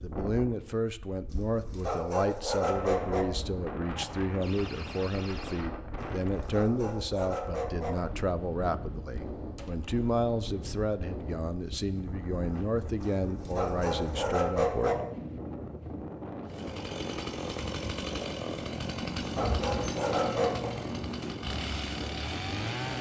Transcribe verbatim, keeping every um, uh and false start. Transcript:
The balloon at first went north with a light southerly breeze till it reached three hundred or four hundred feet. Then it turned to the south, but did not travel rapidly. When two miles of thread had gone, it seemed to be going north again or rising straight upward.